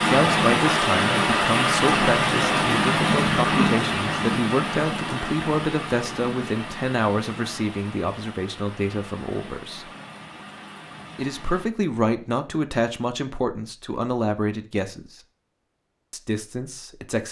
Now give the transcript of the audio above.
Gauss by this time had become so practiced in the difficult computations that he worked out the complete orbit of Vesta within 10 hours of receiving the observational data from Olbers. It is perfectly right not to attach much importance to unelaborated guesses. Its distance, its